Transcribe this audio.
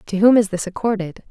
To whom is this accorded?